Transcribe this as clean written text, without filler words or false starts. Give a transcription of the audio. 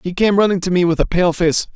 He came running to me with a pale face.